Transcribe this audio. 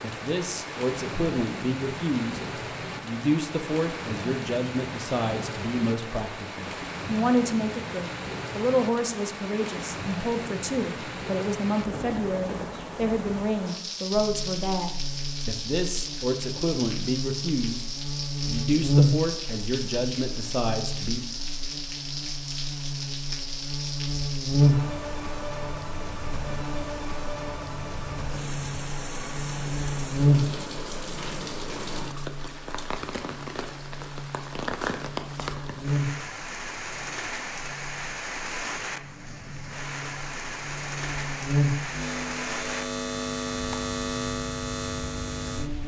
If this or its equivalent be refused, reduce the fourth as your judgment decides to be most practical. He wanted to make it good. The little horse was courageous and pulled for 2, but it was the month of February. There had been rain. The roads were bad. If this or its equivalent be refused, reduce the fourth as your judgment decides to be.